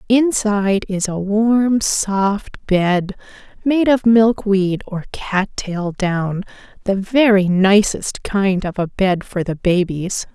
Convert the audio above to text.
Inside is a warm, soft bed made of milkweed or cattail down, the very nicest kind of a bed for the babies.